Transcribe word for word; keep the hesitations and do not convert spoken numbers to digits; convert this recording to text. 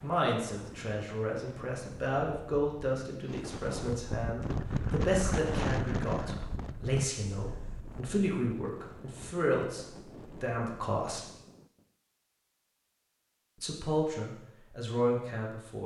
Mine, said the treasurer, as he pressed a bag of gold dust into the expressman's hand. The best that Canterbury got. Lace, you know, and filigree work, and frills. Damn the cost. It's a paltry, as Roy Camp before.